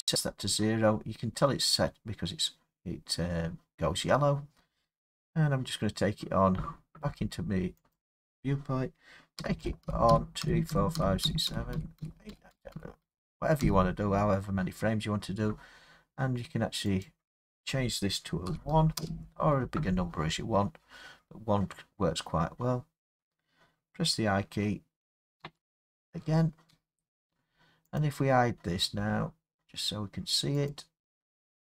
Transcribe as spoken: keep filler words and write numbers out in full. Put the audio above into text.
sets that to zero. You can tell it's set because it's it uh, goes yellow. And I'm just going to take it on back into my viewpoint. Take it on two, four, five, six, seven, eight, nine, whatever you want to do, however many frames you want to do. And you can actually change this to a one or a bigger number as you want. But one works quite well. Press the I key again. And if we hide this now, just so we can see it,